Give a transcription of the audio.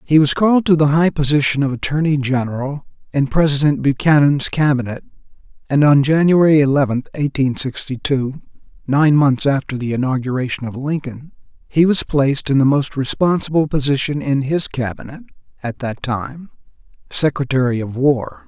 He was called to the high position of Attorney General in President Buchanan's cabinet, and on January 11, 1862, 9 months after the inauguration of Lincoln, he was placed in the most responsible position in his cabinet at that time, Secretary of War.